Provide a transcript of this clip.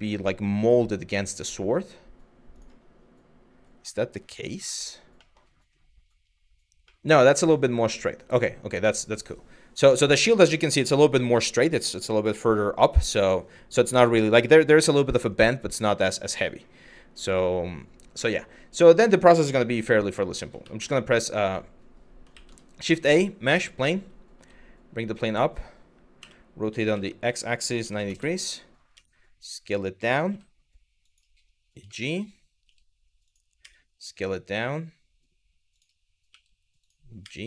be like molded against the sword. Is that the case? No, that's a little bit more straight. Okay, that's cool. So the shield, as you can see, it's a little bit more straight. It's a little bit further up, so it's not really like there's a little bit of a bend, but it's not as heavy. So yeah. So then the process is going to be fairly simple. I'm just going to press Shift A, mesh, plane, bring the plane up, rotate on the x-axis 90 degrees, scale it down, G, scale it down, G.